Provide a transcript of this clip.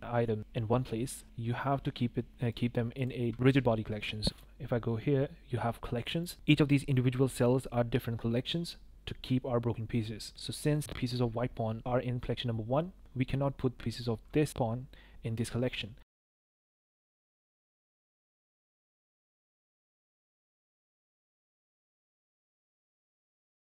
items in one place, you have to keep them in a rigid body collections. If I go here, you have collections. Each of these individual cells are different collections to keep our broken pieces. So since the pieces of white pawn are in collection number 1, we cannot put pieces of this pawn in this collection.